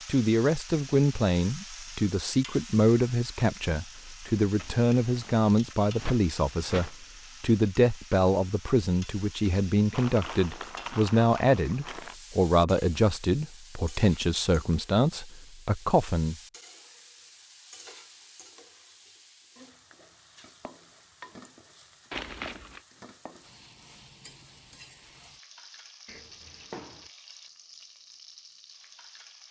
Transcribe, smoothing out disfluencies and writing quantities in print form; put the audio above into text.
To the arrest of Gwynplaine, to the secret mode of his capture, to the return of his garments by the police officer, to the death bell of the prison to which he had been conducted, was now added, or rather adjusted, portentous circumstance, a coffin.